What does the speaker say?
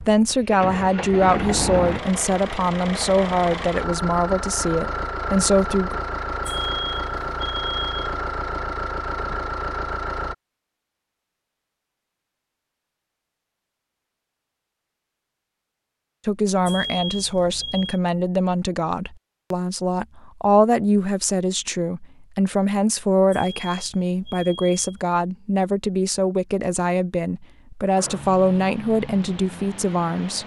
Then Sir Galahad drew out his sword and set upon them so hard that it was marvel to see it, and so through took his armor and his horse, and commended them unto God. Launcelot, all that you have said is true, and from henceforward I cast me, by the grace of God, never to be so wicked as I have been, but as to follow knighthood and to do feats of arms.